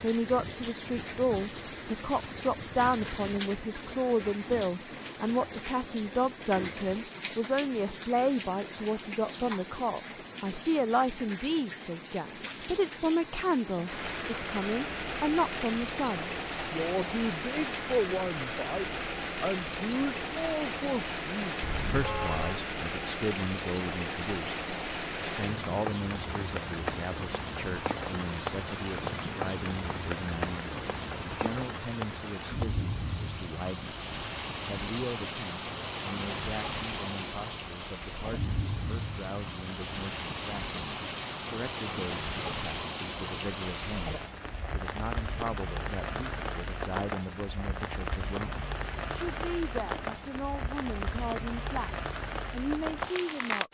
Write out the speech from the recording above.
When he got to the street door, the cock dropped down upon him with his claws and bill, and what the cat and dog done to him was only a flay bite to what he got from the cock. "I see a light indeed," said Jack, "but it's from a candle it's coming, and not from the sun." "You're too big for one bite, and too small for two." The first was, as it stood when the bill was introduced, dispensed all the ministers of the established church from the necessity of subscribing to the money. The general tendency of schism was to widen. Had Leo the X and the exact evil impostures of the cardinals first roused the indignation of Saxons, corrected those evil practices with a vigorous hand, it is not improbable that Luther would have died in the bosom of the Church of Rome. "Should be there but an old woman clad in black, and you may see the mark